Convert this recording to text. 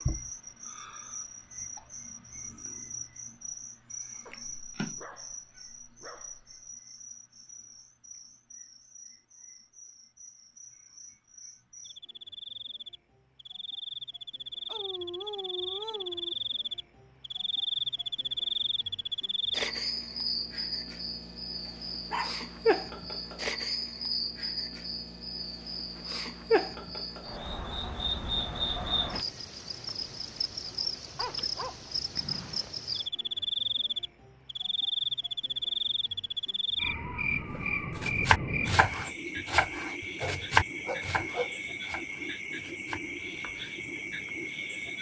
(no speech)